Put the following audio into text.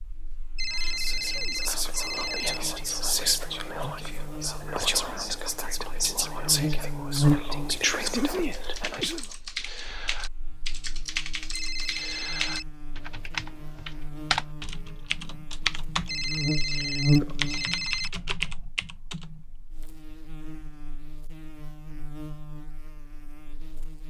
(no speech)